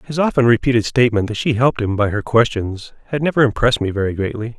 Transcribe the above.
His often repeated statement that she helped him by her questions had never impressed me very greatly.